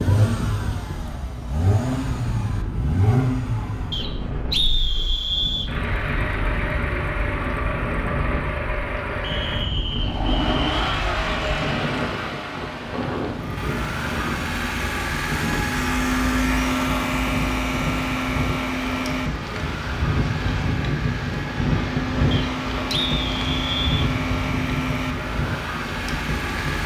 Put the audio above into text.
(no speech)